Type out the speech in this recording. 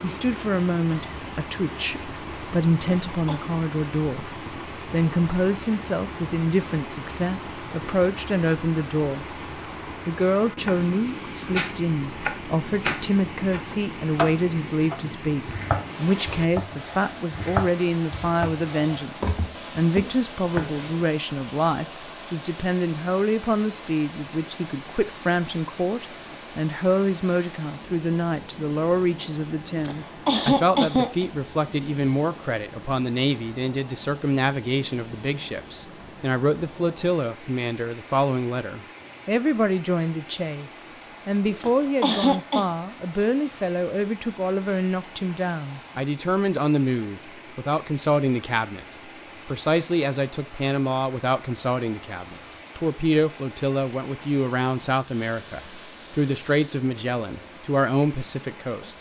He stood for a moment a-twitch, but intent upon the corridor door, then composed himself with indifferent success, approached and opened the door. The girl Chou-Nu slipped in, offered a timid curtsy, and awaited his leave to speak, in which case the fat was already in the fire with a vengeance, and Victor's probable duration of life was dependent wholly upon the speed with which he could quit Frampton Court and hurl his motor car through the night to the lower reaches of the Thames. I felt that the feat reflected even more credit upon the Navy than did the circumnavigation of the big ships, and I wrote the flotilla commander the following letter. Everybody joined the chase, and before he had gone far, a burly fellow overtook Oliver and knocked him down. I determined on the move, without consulting the cabinet, precisely as I took Panama without consulting the cabinet. Torpedo flotilla went with you around South America, through the Straits of Magellan, to our own Pacific coast.